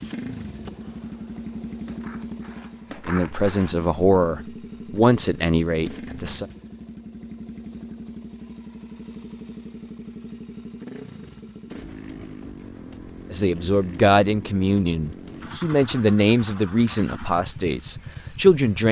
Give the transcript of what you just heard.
in the presence of a horror, once at any rate, at the sight. As they absorbed God in communion, he mentioned the names of the recent apostates. Children drank